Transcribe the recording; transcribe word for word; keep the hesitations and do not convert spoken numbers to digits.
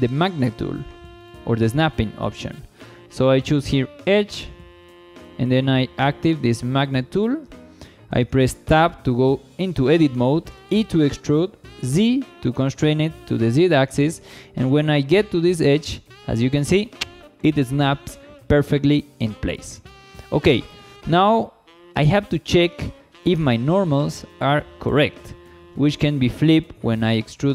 the magnet tool or the snapping option. So I choose here edge, and then I activate this magnet tool. I press tab to go into edit mode, E to extrude, Z to constrain it to the Z axis, and when I get to this edge, as you can see, it snaps perfectly in place. Okay, now I have to check if my normals are correct, which can be flipped when I extrude